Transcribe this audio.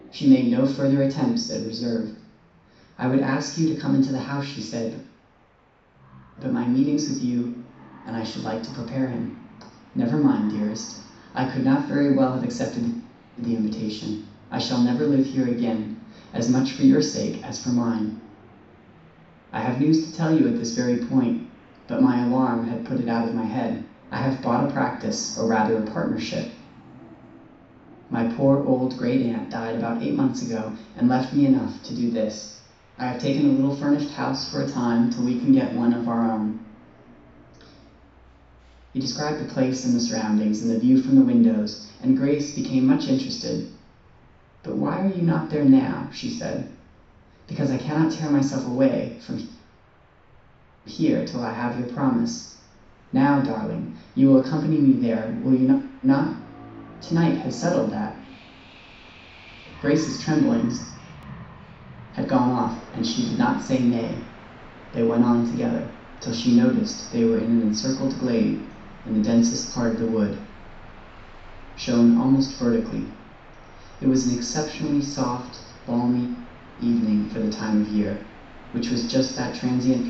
She made no further attempts at reserve. "I would ask you to come into the house," she said, "but my meeting's with you, and I should like to prepare him." "Never mind, dearest. I could not very well have accepted the invitation. I shall never live here again, as much for your sake as for mine. I have news to tell you at this very point, but my alarm had put it out of my head. I have bought a practice, or rather a partnership. My poor old great-aunt died about 8 months ago and left me enough to do this. I have taken a little furnished house for a time till we can get one of our own." He described the place and the surroundings and the view from the windows, and Grace became much interested. "But why are you not there now?" she said. "Because I cannot tear myself away from here till I have your promise. Now, darling, you will accompany me there, will you not? Tonight has settled that." Grace's tremblings had gone off, and she did not say nay. They went on together, till she noticed they were in an encircled glade in the densest part of the wood, shown almost vertically. It was an exceptionally soft, balmy evening for the time of year, which was just that transient